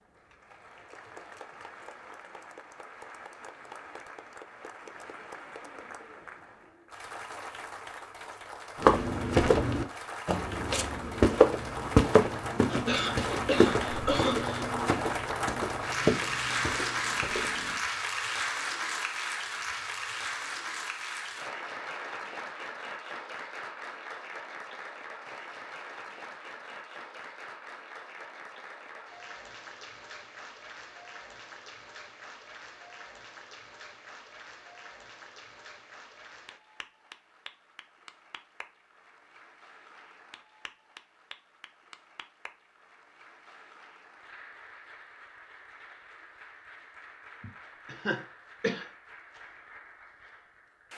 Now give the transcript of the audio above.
(no speech)